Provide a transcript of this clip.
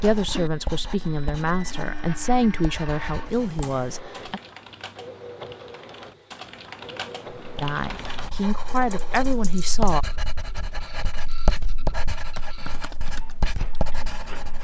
The other servants were speaking of their master, and saying to each other how ill he was, and died. He inquired of everyone he saw